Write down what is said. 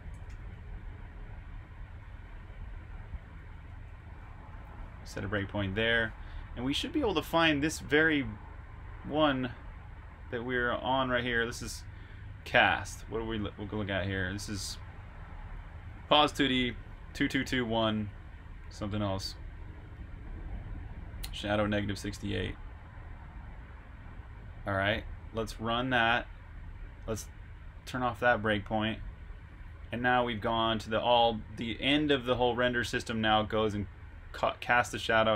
Set a breakpoint there, and we should be able to find this very one that we're on right here. This is cast. What do we'll look at here? This is pause 2D 2221 something else. Shadow -68. All right, let's run that. Let's turn off that breakpoint, and now we've gone to the end of the whole render system. Now it goes and cast the shadow